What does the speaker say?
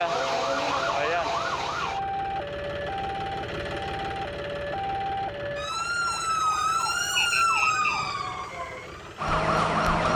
Ayan.